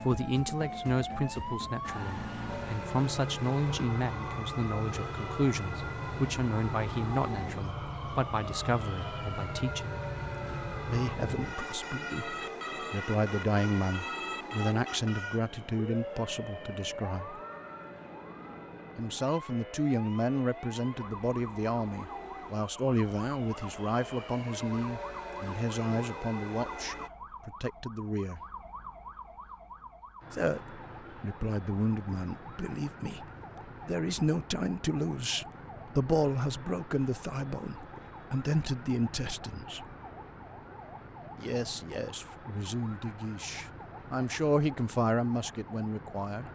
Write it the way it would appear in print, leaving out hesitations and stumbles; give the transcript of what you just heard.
For the intellect knows principles naturally, and from such knowledge in man comes the knowledge of conclusions, which are known by him not naturally, but by discovery or by teaching. "May heaven prosper you," replied the dying man, with an accent of gratitude impossible to describe. Himself and the two young men represented the body of the army, whilst Olivain, with his rifle upon his knee and his eyes upon the watch, protected the rear. "Sir," replied the wounded man, "believe me, there is no time to lose. The ball has broken the thigh bone and entered the intestines." Yes, resumed De Guiche, "I am sure he can fire a musket when required.